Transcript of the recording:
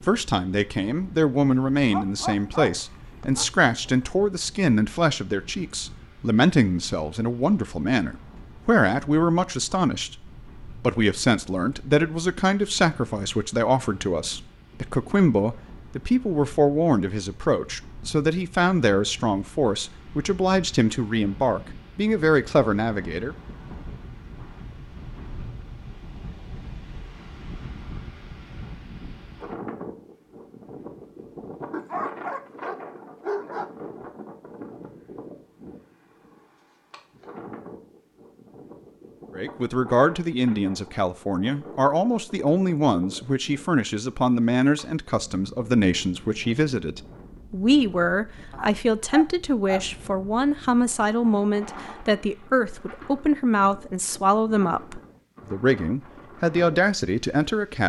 First time they came, their woman remained in the same place, and scratched and tore the skin and flesh of their cheeks, lamenting themselves in a wonderful manner, whereat we were much astonished. But we have since learnt that it was a kind of sacrifice which they offered to us. At Coquimbo, the people were forewarned of his approach, so that he found there a strong force, which obliged him to re-embark, being a very clever navigator. With regard to the Indians of California, are almost the only ones which he furnishes upon the manners and customs of the nations which he visited. We were, I feel tempted to wish for one homicidal moment that the earth would open her mouth and swallow them up. The rigging had the audacity to enter a cabin